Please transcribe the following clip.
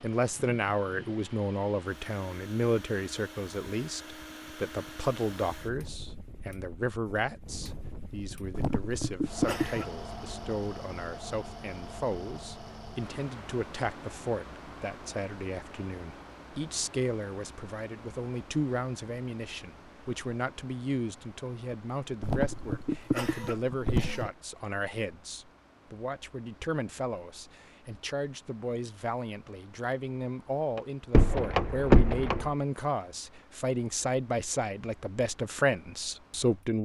In less than an hour, it was known all over town, in military circles at least, that the Puddle Dockers and the River Rats, these were the derisive subtitles bestowed on our South End foes, intended to attack the fort that Saturday afternoon. Each scaler was provided with only 2 rounds of ammunition, which were not to be used until he had mounted the breastwork and could deliver his shots on our heads. The watch were determined fellows, and charged the boys valiantly, driving them all into the fort, where we made common cause, fighting side by side like the best of friends, soaked in